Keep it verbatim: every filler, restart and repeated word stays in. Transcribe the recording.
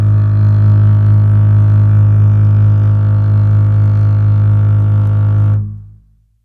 (no speech)